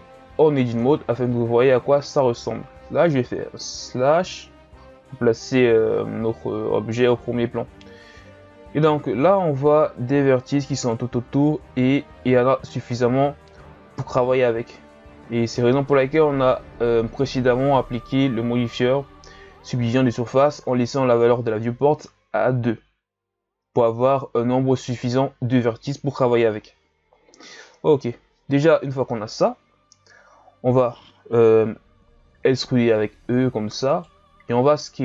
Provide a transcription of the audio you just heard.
hors edit mode afin que vous voyez à quoi ça ressemble. Là, je vais faire slash, placer notre objet au premier plan. Et donc là, on voit des vertices qui sont tout autour et il y en a suffisamment pour travailler avec. Et c'est la raison pour laquelle on a précédemment appliqué le modifieur subdivision de surface en laissant la valeur de la viewport à 2 pour avoir un nombre suffisant de vertices pour travailler avec. Ok, déjà une fois qu'on a ça, on va extruder avec E comme ça et on va scaler.